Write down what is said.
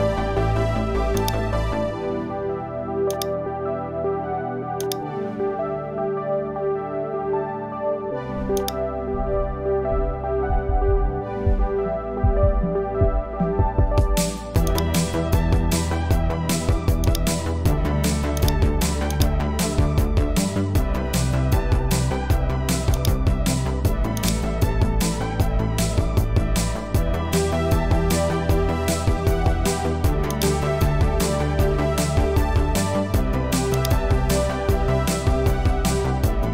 (no speech)